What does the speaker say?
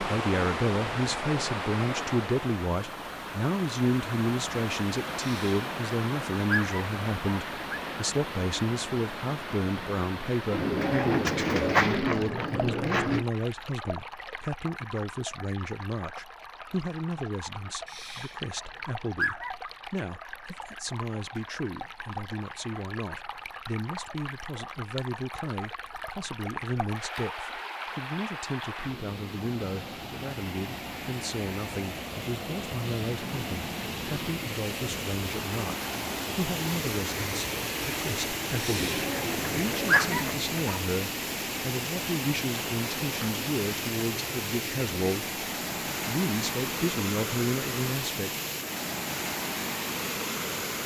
Lady Arabella, whose face had blanched to a deadly white, now resumed her ministrations at the tea-board as though nothing unusual had happened. The slop basin was full of half-burned brown paper, over which trailed on the board was Walter Mallo's husband, Captain Adolphus Ranger March, who had another residence, the Crest, Appleby. Now, if that surmise be true, and I do not see why not, there must be a deposit of valuable clay, possibly of immense depth. He did not attempt to peep out of the window, but Adam did, and saw nothing. It was Walter Mallo's husband, Captain Adolphus Ranger March, who had another residence, the Crest, Appleby. Reaching something to say on her, and of what her wishes and intentions were towards Edgar Caswall, really spoke bitterly of her in every aspect.